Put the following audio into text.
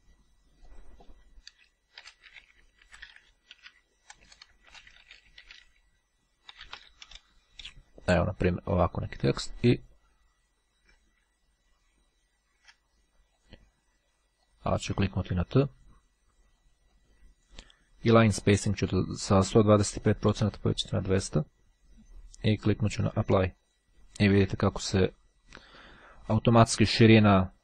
Evo, na primjer, ovako neki tekst i a ću kliknuti na T i line spacing ću sa 125% povećati na 200 i kliknut ću na apply i vidite kako se automatski širina